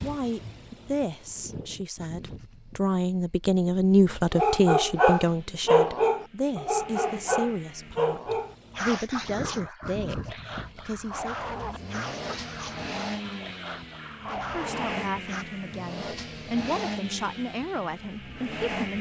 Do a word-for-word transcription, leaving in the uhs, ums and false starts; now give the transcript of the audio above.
"Why, this," she said, drying the beginning of a new flood of tears she had been going to shed, "this is the serious part. Everybody does with Dick, because he's so clever." They burst out laughing at him again, and one of them shot an arrow at him and hit him in